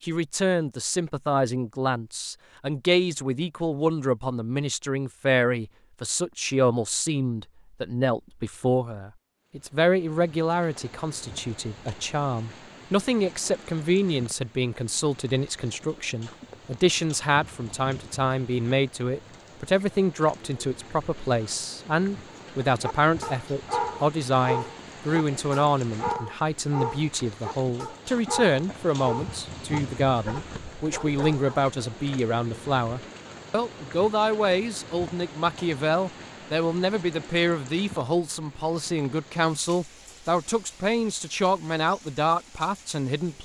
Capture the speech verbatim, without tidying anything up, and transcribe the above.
He returned the sympathizing glance, and gazed with equal wonder upon the ministering fairy, for such she almost seemed, that knelt before her. Its very irregularity constituted a charm. Nothing except convenience had been consulted in its construction. Additions had, from time to time, been made to it, but everything dropped into its proper place, and, without apparent effort or design, grew into an ornament and heightened the beauty of the whole. To return, for a moment, to the garden, which we linger about as a bee around the flower. Well, go thy ways, old Nick Machiavel. There will never be the peer of thee for wholesome policy and good counsel. Thou tookst pains to chalk men out the dark paths and hidden